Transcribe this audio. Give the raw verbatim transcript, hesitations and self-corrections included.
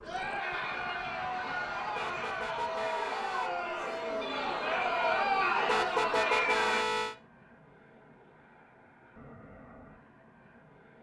(no speech)